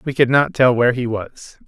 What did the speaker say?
We could not tell where he was.